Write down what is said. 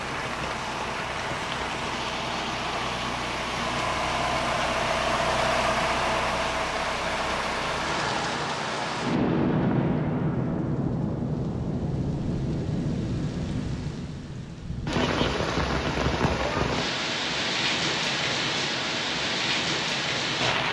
(no speech)